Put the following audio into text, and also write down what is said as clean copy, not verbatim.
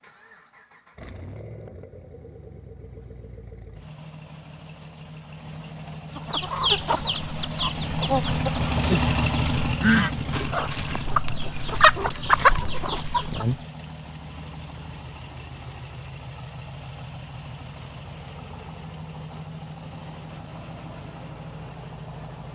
(no speech)